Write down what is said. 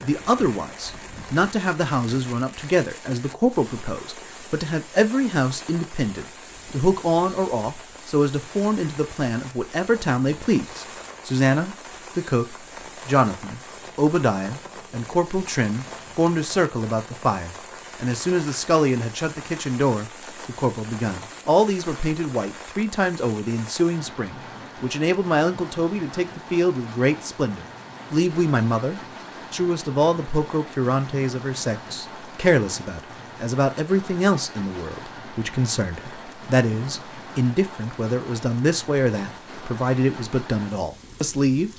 The other was, not to have the houses run up together, as the corporal proposed, but to have every house independent, to hook on or off, so as to form into the plan of whatever town they pleased. Susanna, the cook, Jonathan, Obadiah, and Corporal Trim formed a circle about the fire, and as soon as the scullion had shut the kitchen door, the corporal begun. All these were painted white 3 times over the ensuing spring, which enabled my Uncle Toby to take the field with great splendor. Believe we my mother, truest of all the poco-curantes of her sex, careless about it, as about everything else in the world which concerned her, that is, indifferent whether it was done this way or that, provided it was but done at all. Let us leave